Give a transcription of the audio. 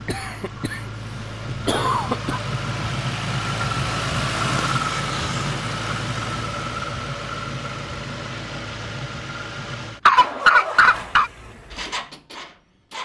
(no speech)